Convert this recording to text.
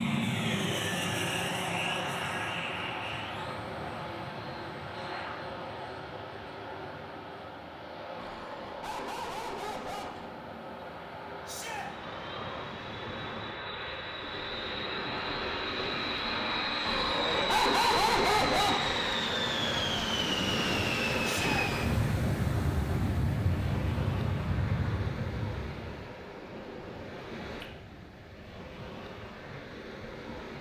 (no speech)